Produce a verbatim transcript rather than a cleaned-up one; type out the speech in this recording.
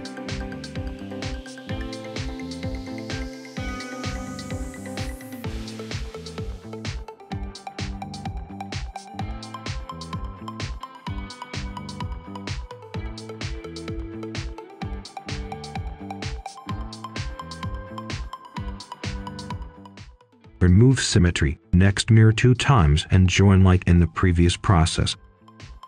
Remove symmetry. Next, mirror two times and join like in the previous process.